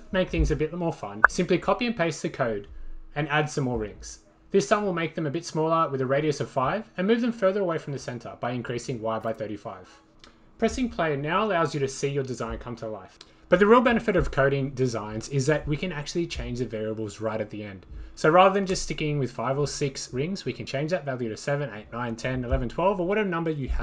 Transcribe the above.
make things a bit more fun, simply copy and paste the code and add some more rings. This time we'll make them a bit smaller with a radius of 5 and move them further away from the center by increasing Y by 35. Pressing play now allows you to see your design come to life. But the real benefit of coding designs is that we can actually change the variables right at the end. So rather than just sticking with 5 or 6 rings, we can change that value to 7, 8, 9, 10, 11, 12, or whatever number you have.